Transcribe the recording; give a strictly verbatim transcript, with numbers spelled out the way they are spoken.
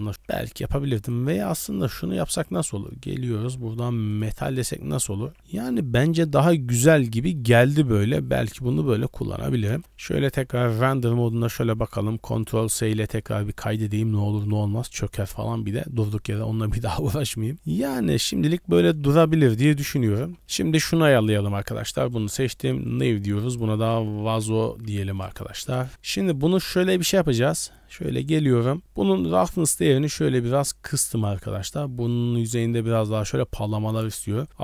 Belki yapabilirdim veya aslında şunu yapsak nasıl olur? Geliyoruz buradan metal desek nasıl olur? Yani bence daha güzel gibi geldi böyle. Belki bunu böyle kullanabilirim. Şöyle tekrar render moduna şöyle bakalım. Ctrl S ile tekrar bir kaydedeyim. Ne olur ne olmaz. Çöker falan bir de. Durduk yere onunla bir daha uğraşmayayım. Yani şimdilik böyle durabilir diye düşünüyorum. Şimdi şunu ayarlayalım arkadaşlar. Bunu seçtim. New diyoruz. Buna da vazo diyelim arkadaşlar. Şimdi bunu şöyle bir şey yapacağız. Şöyle geliyorum. Bunun roughness değerini şöyle biraz kıstım arkadaşlar. Bunun yüzeyinde biraz daha şöyle parlamalar istiyor.